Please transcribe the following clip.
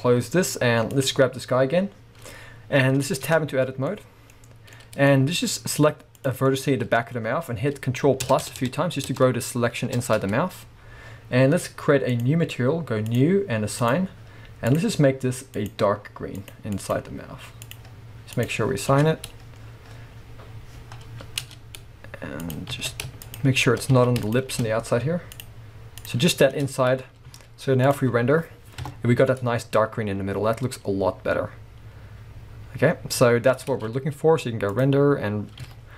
close this, and let's grab this guy again. And let's just tab into edit mode. And let's just select a vertex at the back of the mouth and hit Ctrl+ a few times just to grow the selection inside the mouth. And let's create a new material, go new and assign. And let's just make this a dark green inside the mouth. Just make sure we assign it. And just make sure it's not on the lips and the outside here. So just that inside. So now if we render, we got that nice dark green in the middle. That looks a lot better. Okay, so that's what we're looking for. So you can go render and